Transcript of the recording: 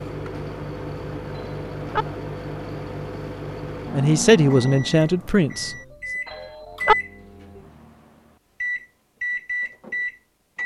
And he said he was an enchanted prince.